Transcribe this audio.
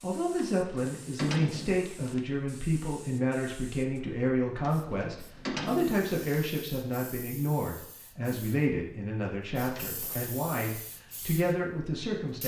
Although the Zeppelin is the main stake of the German people in matters pertaining to aerial conquest, other types of airships have not been ignored, as related in another chapter, and why, together with the circumstances